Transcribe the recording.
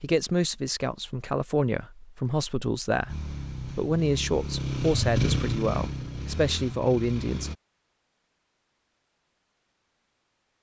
He gets most of his scouts from California, from hospitals there. But when he is shot, horsehair does pretty well, especially for old Indians.